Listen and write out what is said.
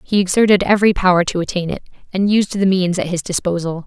He exerted every power to attain it, and used the means at his disposal.